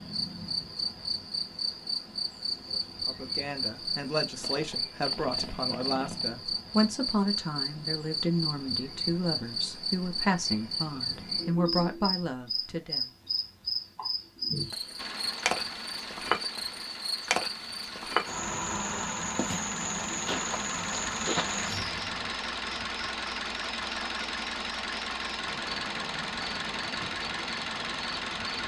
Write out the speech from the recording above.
Propaganda and legislation have brought upon Alaska. Once upon a time there lived in Normandy 2 lovers who were passing fond and were brought by love to death.